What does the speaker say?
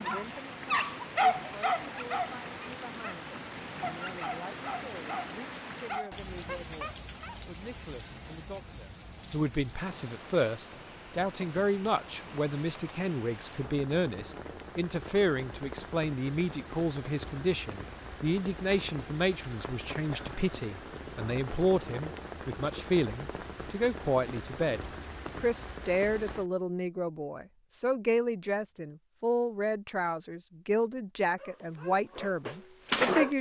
Benjamin Crump described the hero silently behind him, and running lightly forward, reached the figure of the negro boy. With Nicholas and the doctor, who had been passive at first, doubting very much whether Mr. Kenwigs could be in earnest, interfering to explain the immediate cause of his condition, the indignation of the matrons was changed to pity, and they implored him, with much feeling, to go quietly to bed. Chris stared at the little negro boy, so gaily dressed in full red trousers, gilded jacket and white turban. The figure